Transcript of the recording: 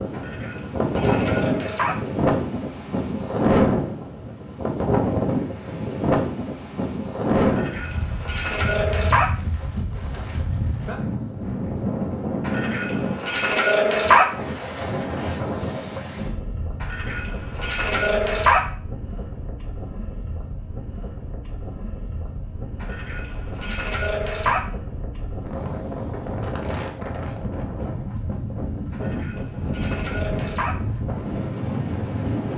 (no speech)